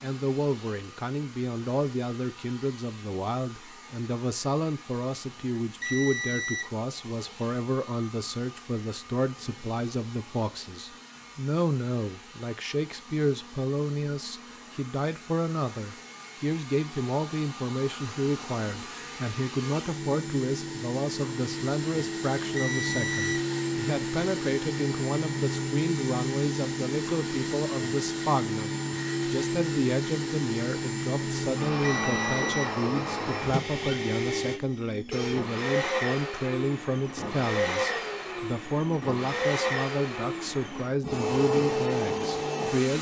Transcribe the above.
and the wolverine, cunning beyond all the other kindreds of the wild, and of a sullen ferocity which few would dare to cross, was forever on the search for the stored supplies of the foxes. No, like Shakespeare's Polonius, he died for another. Years gave him all the information he required, and he could not afford to risk the loss of the slenderest fraction of a second. He had penetrated into one of the screened runways of the little people of the Sphagnum. Just at the edge of the mere, it dropped suddenly into a patch of weeds to flap up again a second later with a limp form trailing from its talons. The form of a luckless mother duck surprised and brooding her eggs. 3 eggs